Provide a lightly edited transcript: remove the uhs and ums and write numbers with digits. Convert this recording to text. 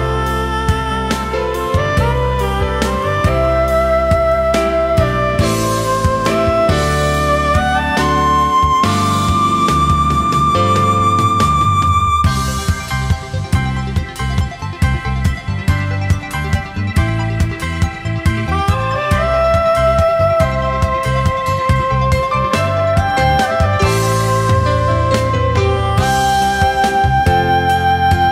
(no speech)